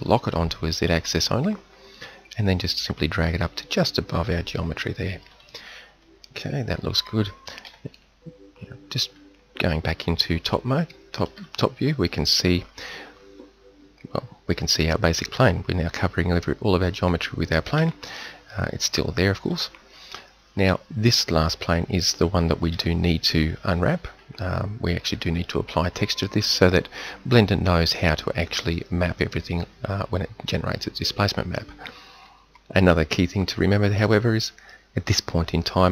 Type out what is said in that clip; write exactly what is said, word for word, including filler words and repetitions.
lock it onto a Z-axis only, and then just simply drag it up to just above our geometry there. Okay, that looks good. Just going back into top mode, top top view, we can see well, we can see our basic plane. We're now covering every, all of our geometry with our plane. Uh, it's still there, of course. Now, this last plane is the one that we do need to unwrap. Um, we actually do need to apply texture to this so that Blender knows how to actually map everything uh, when it generates its displacement map. Another key thing to remember, however, is at this point in time,